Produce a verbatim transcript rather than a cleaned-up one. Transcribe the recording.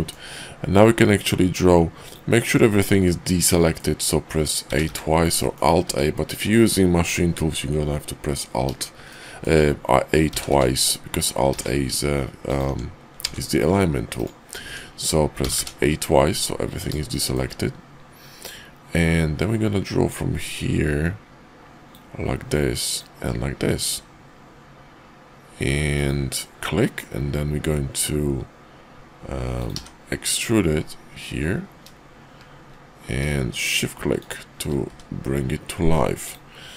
And now we can actually draw. Make sure everything is deselected, so press A twice or Alt A, but if you're using machine tools, you're gonna have to press Alt uh, A twice, because Alt A is, uh, um, is the alignment tool. So press A twice, so everything is deselected. And then we're gonna draw from here like this and like this. And click, and then we're going to um, extrude it here. And shift click to bring it to life.